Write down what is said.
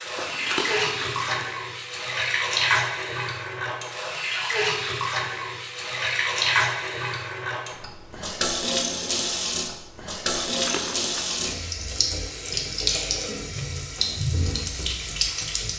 (no speech)